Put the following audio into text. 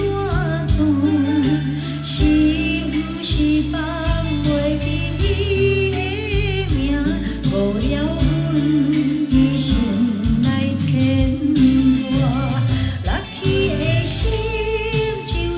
(no speech)